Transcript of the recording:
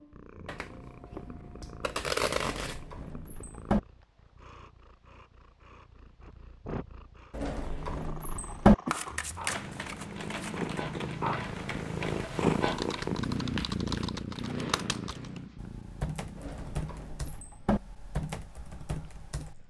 (no speech)